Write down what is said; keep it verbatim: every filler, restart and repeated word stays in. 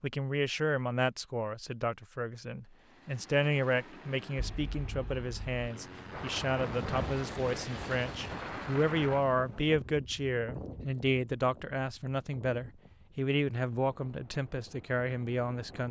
We can reassure him on that score," said Doctor Ferguson; and, standing erect, making a speaking trumpet of his hands, he shouted at the top of his voice in French: "Whoever you are, be of good cheer!" Indeed, the doctor asked for nothing better; he would even have welcomed a tempest to carry him beyond this country.